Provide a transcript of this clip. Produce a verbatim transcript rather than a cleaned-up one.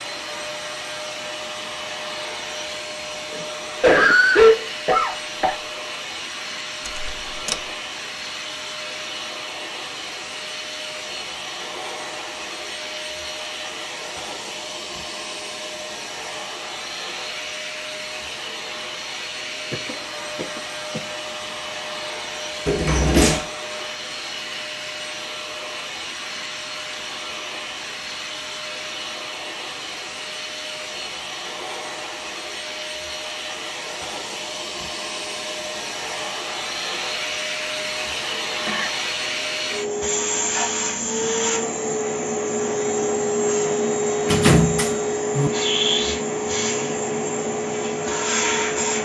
(no speech)